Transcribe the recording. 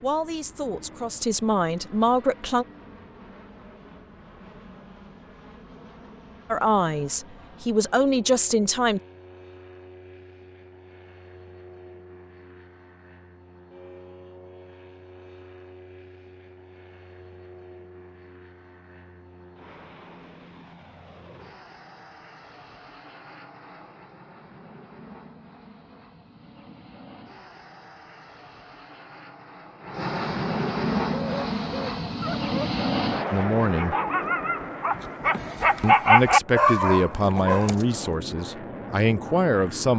While these thoughts crossed his mind, Margaret clung to her eyes. He was only just in time. In the morning, unexpectedly upon my own resources, I inquire of some